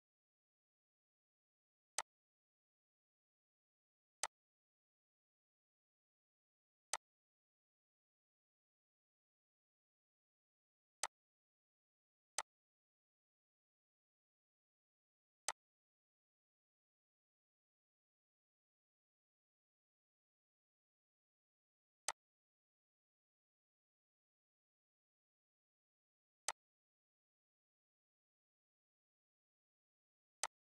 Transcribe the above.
(no speech)